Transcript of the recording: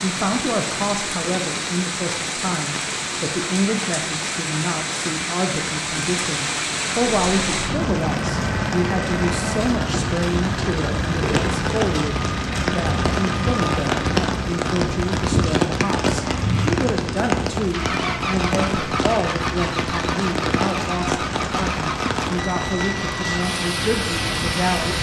We found to our cost, however, in the course of time, that the English methods did not suit our different conditions. For while we could kill the lice, we had to use so much spraying material in the dense foliage that in killing them, we referred to destroy the hops. We would have done it too, and then all the collected hot weed without loss of time, we got where we could command a good view of the valley